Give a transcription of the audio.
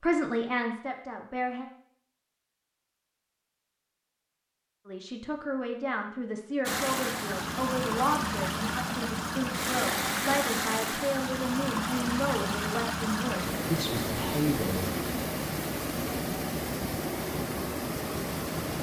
Presently Anne stepped out barehanded. She took her way down through the sere clover field, over the log bridge, and up through the spruce road, lighted by a pale little moon hanging low in the western woods. This was the heyday